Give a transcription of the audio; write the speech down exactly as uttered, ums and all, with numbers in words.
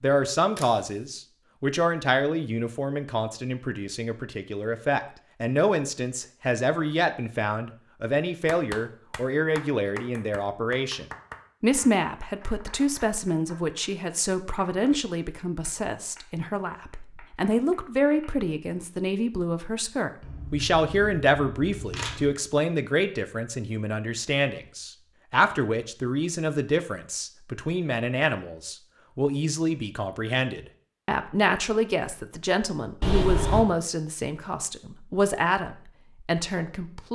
There are some causes which are entirely uniform and constant in producing a particular effect, and no instance has ever yet been found of any failure or irregularity in their operation. Miss Mapp had put the two specimens of which she had so providentially become possessed in her lap, and they looked very pretty against the navy blue of her skirt. We shall here endeavor briefly to explain the great difference in human understandings, after which the reason of the difference between men and animals will easily be comprehended. Mapp naturally guessed that the gentleman, who was almost in the same costume, was Adam, and turned completely